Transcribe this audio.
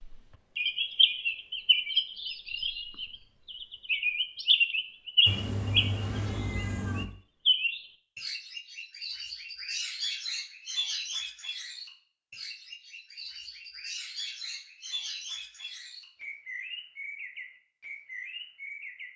(no speech)